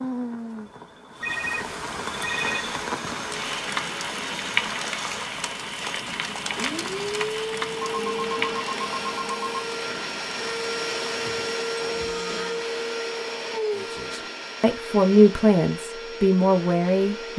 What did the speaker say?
For new plans, be more wary,